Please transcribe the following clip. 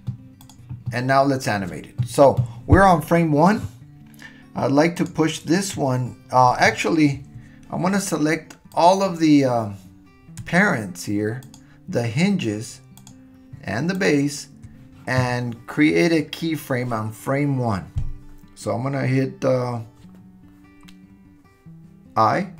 And now let's animate it. So we're on frame 1. I'd like to push this one. Actually, I want to select all of the parents here, the hinges and the base, and create a keyframe on frame 1. So I'm going to hit I,